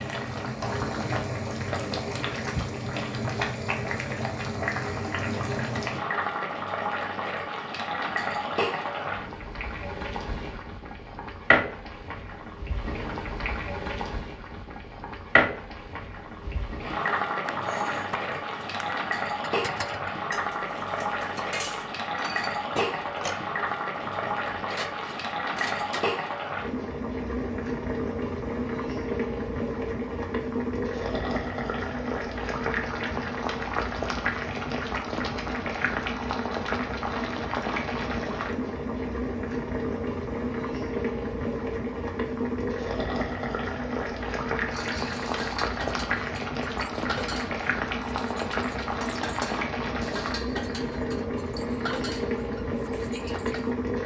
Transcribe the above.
(no speech)